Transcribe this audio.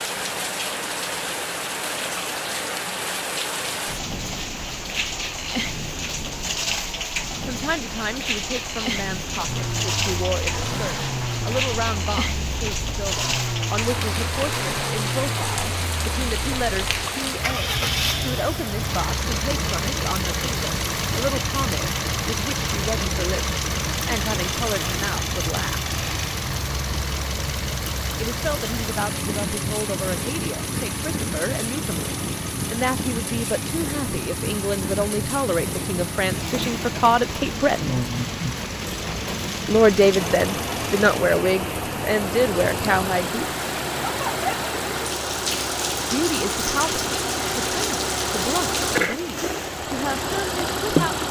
From time to time, she would take from the man's pocket, which he wore in her skirt, a little round box, cased silver, on which was her portrait in profile, between the two letters P.A. She would open this box and place from it, on her finger, a little pomade, with which she reddened her lips, and having colored her mouth, would laugh. It was felt that he was about to give up his hold over Acadia, take Christopher, and Newfoundland, and that he would be but too happy if England would only tolerate the King of France fishing for cod at Cape Breton. Lord David, then, did not wear a wig, and did wear cowhide boots. Beauty is the power, the strength, the blunt, the lead, to have firmness without